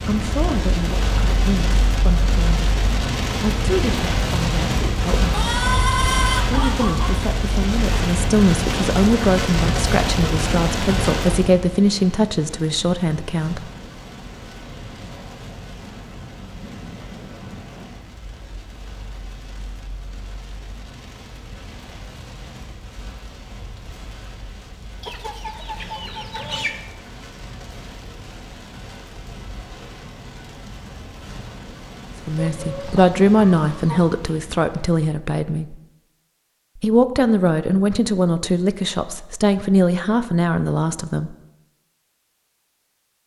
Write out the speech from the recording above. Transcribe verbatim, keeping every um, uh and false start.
I'm sure I don't know what to do when I feel I do just have to find out what to help me. When I finished, we sat for some minutes in a stillness which was only broken by the scratching of Lestrade's pencil as he gave the finishing touches to his shorthand account. Mercy, but I drew my knife and held it to his throat until he had obeyed me. He walked down the road and went into one or two liquor shops, staying for nearly half an hour in the last of them.